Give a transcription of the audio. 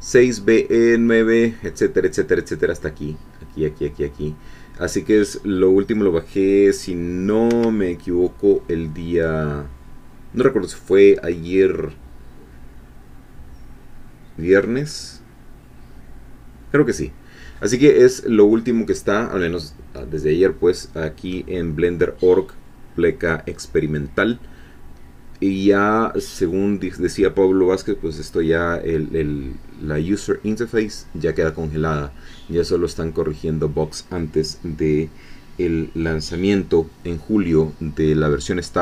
6B, 9, etcétera, etcétera, etcétera, hasta aquí. Aquí. Así que es lo último, lo bajé, si no me equivoco, el día... No recuerdo si fue ayer... viernes. Creo que sí. Así que es lo último que está, al menos desde ayer, pues, aquí en Blender.org, pleca experimental. Y ya, según decía Pablo Vázquez, pues esto ya, la user interface ya queda congelada. Ya solo están corrigiendo bugs antes de el lanzamiento en julio de la versión estable.